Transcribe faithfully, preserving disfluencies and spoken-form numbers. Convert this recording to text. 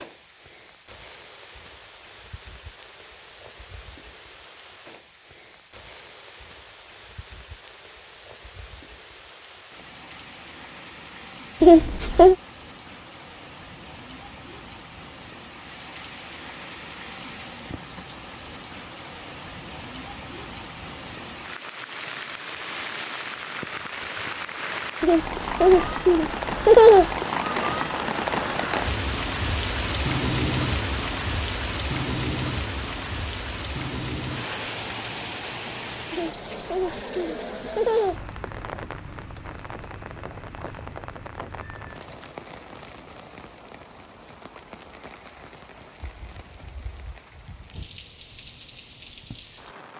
(no speech)